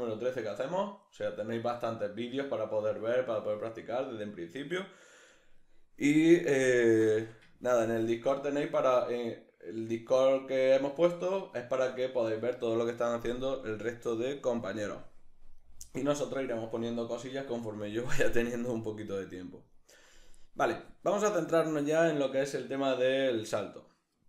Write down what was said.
número 13 que hacemos. O sea, tenéis bastantes vídeos para poder ver, para poder practicar desde el principio. Y nada, en el Discord tenéis el Discord que hemos puesto es para que podáis ver todo lo que están haciendo el resto de compañeros. Y nosotros iremos poniendo cosillas conforme yo vaya teniendo un poquito de tiempo. Vale, vamos a centrarnos ya en lo que es el tema del salto.